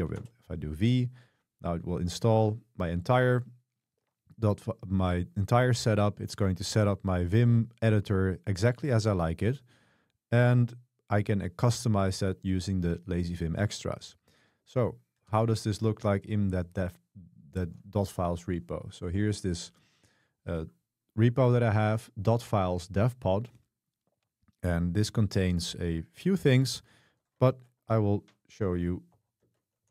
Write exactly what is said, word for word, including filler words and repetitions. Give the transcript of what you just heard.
if I do V, now it will install my entire dot my entire setup. It's going to set up my Vim editor exactly as I like it, and I can customize that using the Lazy Vim extras. So how does this look like in that def that dot files repo? So here's this uh, repo that I have, dot files dev pod, and this contains a few things, but I will show you